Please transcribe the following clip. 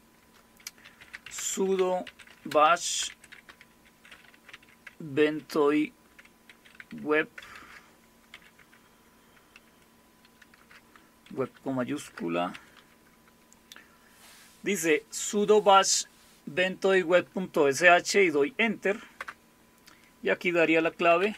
sudo bash ventoy web con mayúscula. Dice sudo bash ventoy web.sh y doy enter, y aquí daría la clave